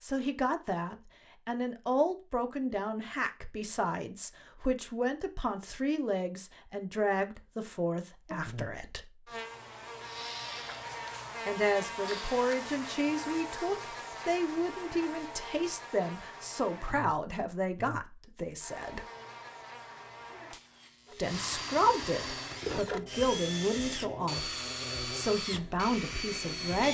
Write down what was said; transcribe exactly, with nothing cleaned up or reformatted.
So he got that, and an old broken down hack besides, which went upon three legs and dragged the fourth after it. And as for the porridge and cheese we took, they wouldn't even taste them, so proud have they got, they said. And scrubbed it, but the gilding wouldn't go off, so he bound a piece of rag